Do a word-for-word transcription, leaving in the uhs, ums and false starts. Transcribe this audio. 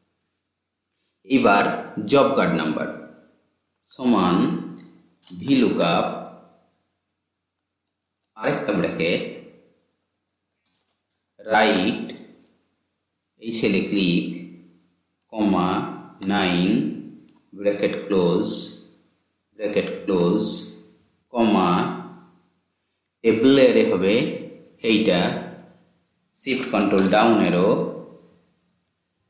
এবার job card number সমান VLOOKUP আরেকটা ব্র্যাকেট রাইট এই সেলে ক্লিক কমা nine bracket close bracket close comma table লেয়ারে হবে এইটা শিফট কন্ট্রোল ডাউন এরো